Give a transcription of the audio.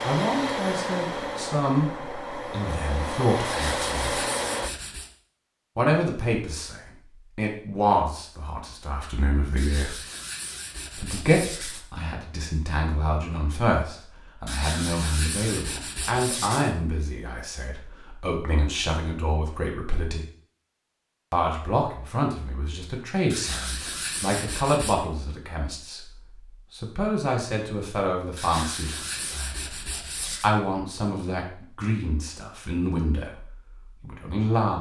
Along with some thought. Whatever the papers say, it was the hottest afternoon of the year. But to get, I had to disentangle Algernon first, and I had no hand available. And I am busy, I said, opening and shutting a door with great rapidity. A large block in front of me was just a trade sign, like the coloured bottles at a chemist's. Suppose I said to a fellow of the pharmaceutical society, I want some of that green stuff in the window. He would only laugh.